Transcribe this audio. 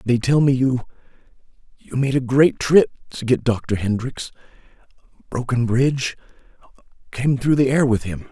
They tell me you made a great trip to get Dr. Hendricks. Broken Bridge. Came through the air with him.